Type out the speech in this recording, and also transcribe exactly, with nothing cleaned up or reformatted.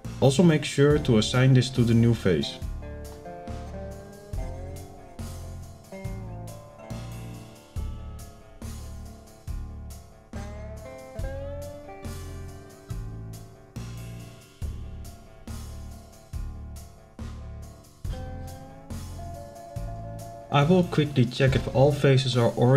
Also make sure to assign this to the new face. I will quickly check if all faces are already